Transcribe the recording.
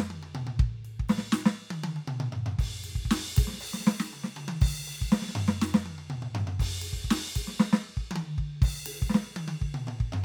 (no speech)